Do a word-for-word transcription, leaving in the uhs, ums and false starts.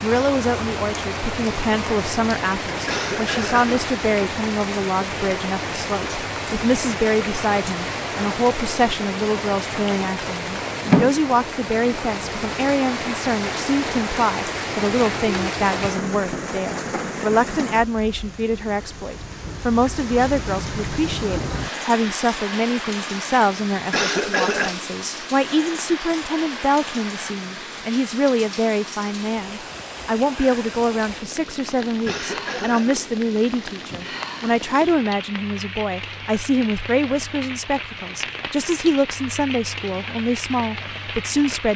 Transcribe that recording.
Marilla was out in the orchard picking a panful of summer apples when she saw Mister Barry coming over the log bridge and up the slope, with Missus Barry beside him and a whole procession of little girls trailing after him. Josie walked the Barry fence with an airy unconcern which seemed to imply that a little thing like that wasn't worth a dare. Reluctant admiration greeted her exploit, for most of the other girls could appreciate it, having suffered many things themselves in their efforts to walk fences. "Why, even Superintendent Bell came to see me, and he's really a very fine man. I won't be able to go around for six or seven weeks, and I'll miss the new lady teacher. When I try to imagine him as a boy, I see him with gray whiskers and spectacles, just as he looks in Sunday school, only small, but soon spread